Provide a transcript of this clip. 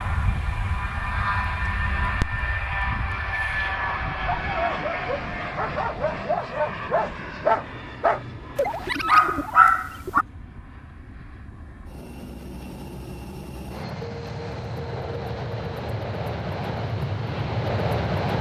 (no speech)